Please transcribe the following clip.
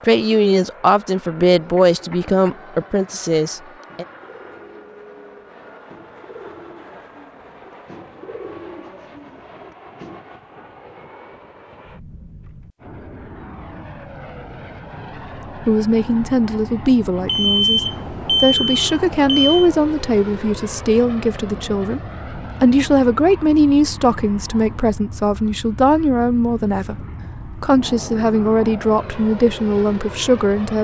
Trade unions often forbid boys to become apprentices. Who is making tender little beaver-like noises? There shall be sugar candy always on the table for you to steal and give to the children, and you shall have a great many new stockings to make presents of, and you shall darn your own more than ever, conscious of having already dropped an additional lump of sugar into